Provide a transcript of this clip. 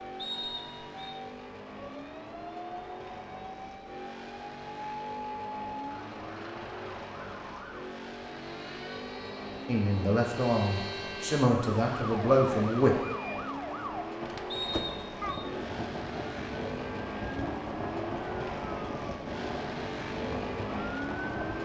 In the left arm, similar to that of a blow from a whip.